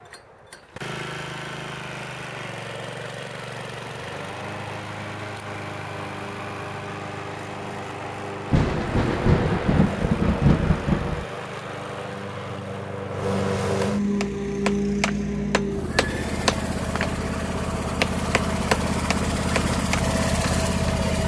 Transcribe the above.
(no speech)